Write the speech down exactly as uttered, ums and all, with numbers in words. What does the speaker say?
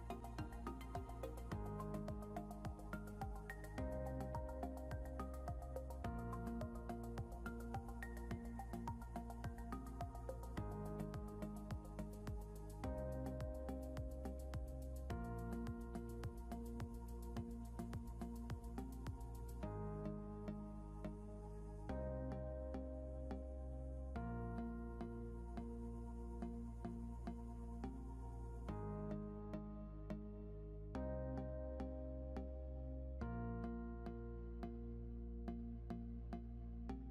(no speech)